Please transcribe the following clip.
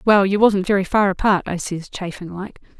"Well, you wasn't very far apart," I says, chafing like.